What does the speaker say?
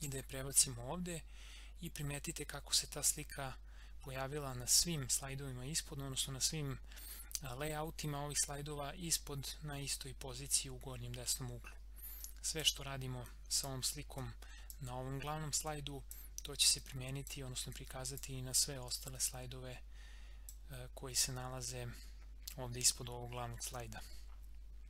i da je prebacimo ovdje i primijetite kako se ta slika pojavila na svim slajdovima ispod, odnosno na svim layoutima ovih slajdova ispod na istoj poziciji u gornjem desnom uglu. Sve što radimo sa ovom slikom na ovom glavnom slajdu, to će se primijeniti, odnosno prikazati i na sve ostale slajdove koji se nalaze ovdje ispod ovog glavnog slajda.